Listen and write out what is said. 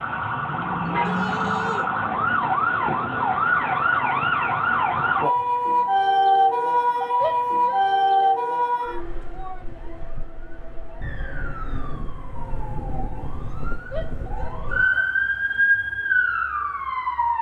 (no speech)